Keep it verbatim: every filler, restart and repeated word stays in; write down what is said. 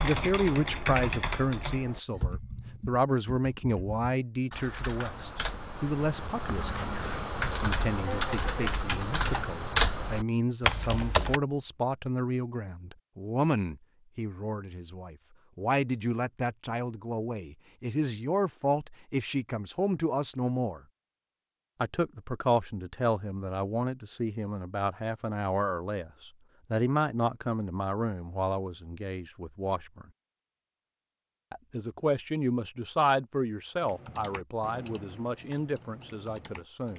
With a fairly rich prize of currency and silver, the robbers were making a wide detour to the west, through the less populous country, intending to seek safety in Mexico by means of some fordable spot on the Rio Grande. "Woman," he roared at his wife, "why did you let that child go away? It is your fault if she comes home to us no more." I took the precaution to tell him that I wanted to see him in about half an hour or less, that he might not come into my room while I was engaged with Washburn. "That is a question you must decide for yourself," I replied, with as much indifference as I could assume.